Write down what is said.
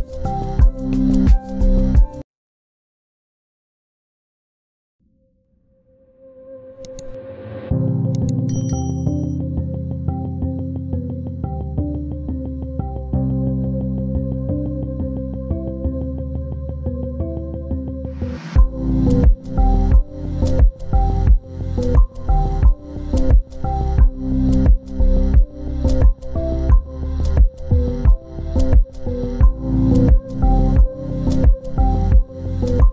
(no speech)